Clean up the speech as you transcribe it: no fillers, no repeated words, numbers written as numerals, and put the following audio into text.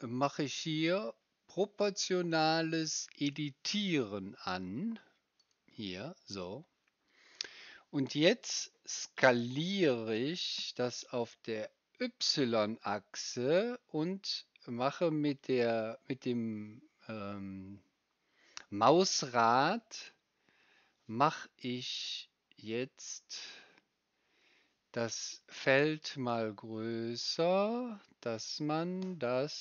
mache ich hier proportionales Editieren an. Hier, so. Und jetzt skaliere ich das auf der Y-Achse und mache mit dem Mausrad mache ich jetzt das Feld mal größer, dass man das